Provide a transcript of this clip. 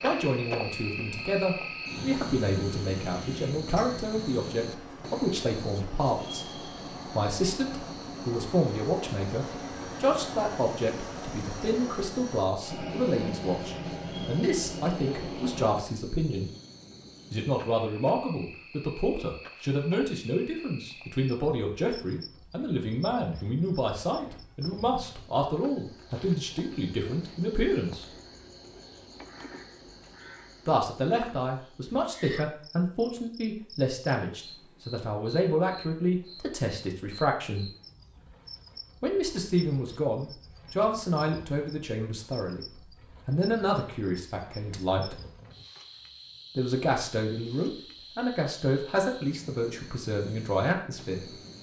By joining one or two of them together, we have been able to make out the general character of the object of which they formed parts. My assistant, who was formerly a watchmaker, judged that object to be the thin crystal glass of a lady's watch, and this, I think, was Jarvis's opinion. "Is it not rather remarkable that the porter should have noticed no difference between the body of Geoffrey and the living man whom he knew by sight, and who must, after all, have been distinctly different in appearance?" The glass of the left eye was much thicker and fortunately less damaged, so that I was able accurately to test its refraction. When Mr. Stephen was gone, Jarvis and I looked over the chambers thoroughly, and then another curious fact came to light. There was a gas stove in the room, and a gas stove has at least the virtue of preserving a dry atmosphere.